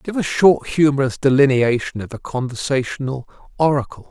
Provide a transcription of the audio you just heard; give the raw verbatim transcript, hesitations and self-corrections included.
Give a short humorous delineation of a conversational oracle.